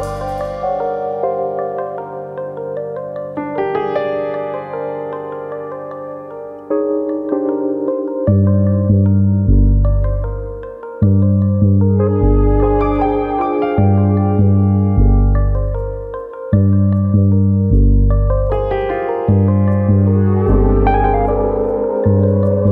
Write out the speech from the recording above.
(no speech)